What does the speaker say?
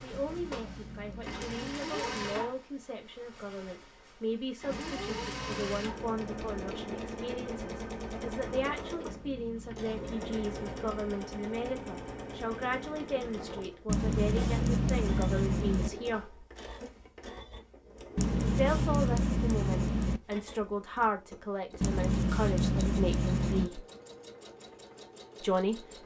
The only method by which a reasonable and moral conception of government may be substituted for the one formed upon Russian experiences is that the actual experience of refugees with government in America shall gradually demonstrate what a very different thing government means here. He felt all this at the moment, and struggled hard to collect an amount of courage that would make him free. "Johnny,